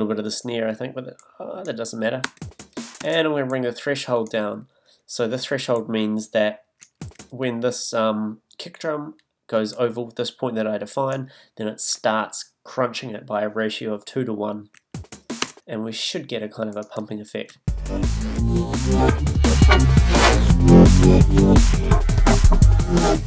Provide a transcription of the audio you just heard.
A little bit of the snare, I think, but that doesn't matter. And I'm going to bring the threshold down. So the threshold means that when this kick drum goes over this point that I define, then it starts crunching it by a ratio of 2 to 1, and we should get a kind of a pumping effect.